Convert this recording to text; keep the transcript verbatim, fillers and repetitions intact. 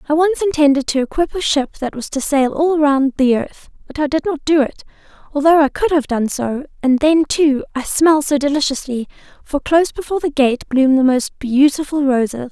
I once intended to equip a ship that was to sail all round the earth, but I did not do it, although I could have done so, and then too I smell so deliciously, for close before the gate bloom the most beautiful roses.